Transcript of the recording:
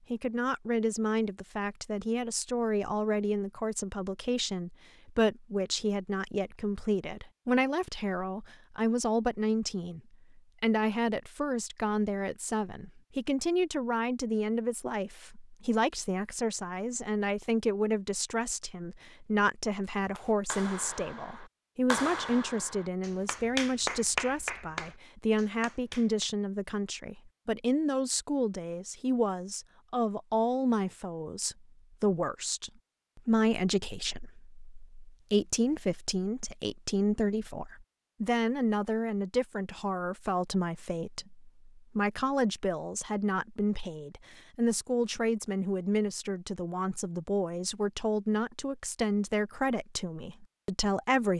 He could not rid his mind of the fact that he had a story already in the course of publication, but which he had not yet completed. When I left Harrow, I was all but 19, and I had at first gone there at 7. He continued to ride to the end of his life. He liked the exercise, and I think it would have distressed him not to have had a horse in his stable. He was much interested in and was very much distressed by the unhappy condition of the country. But in those school days he was, of all my foes, the worst. My education. 1815 to 1834. Then another and a different horror fell to my fate. My college bills had not been paid, and the school tradesmen who administered to the wants of the boys were told not to extend their credit to me, to tell everything